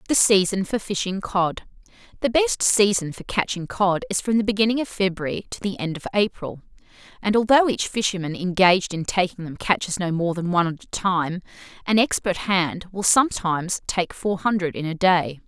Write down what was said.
The season for fishing cod. The best season for catching cod is from the beginning of February to the end of April. And although each fisherman engaged in taking them catches no more than one at a time, an expert hand will sometimes take 400 in a day.